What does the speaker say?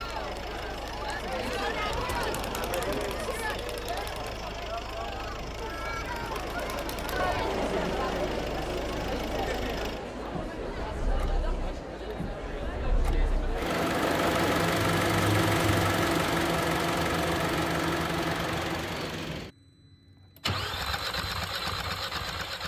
(no speech)